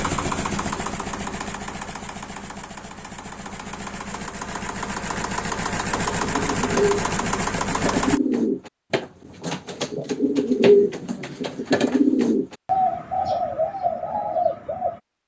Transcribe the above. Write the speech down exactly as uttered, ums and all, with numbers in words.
(no speech)